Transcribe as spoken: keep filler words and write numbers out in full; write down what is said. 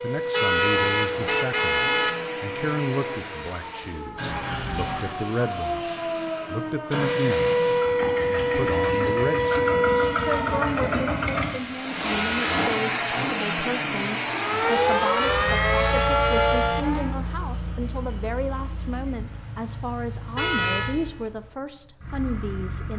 The next Sunday there was the sacrament, and Karen looked at the black shoes, looked at the red ones, looked at them again, and put on the red shoes. So Vern was just helping him, and then those terrible persons with the bodice, the prophetess, was retained in her house until the very last moment. As far as I know, these were the first honeybees in